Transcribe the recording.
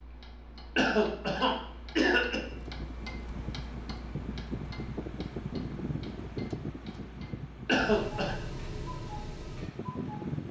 (no speech)